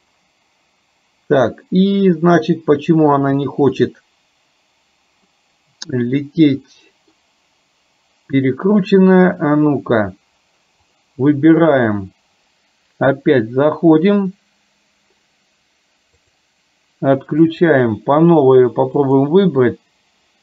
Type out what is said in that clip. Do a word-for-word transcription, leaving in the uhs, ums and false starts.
Так, и значит, почему она не хочет лететь перекрученная? А ну-ка, выбираем. Опять заходим. Отключаем. По новой попробуем выбрать.